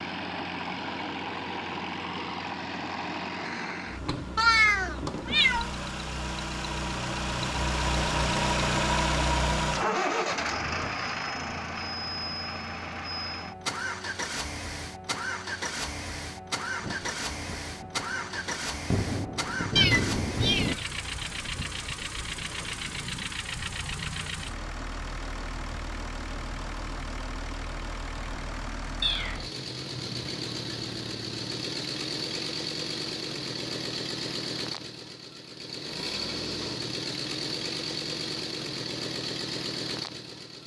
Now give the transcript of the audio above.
(no speech)